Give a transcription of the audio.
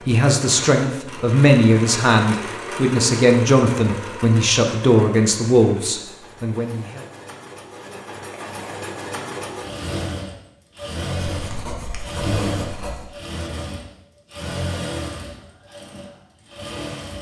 He has the strength of many in his hand. Witness again Jonathan when he shut the door against the walls, and when he held.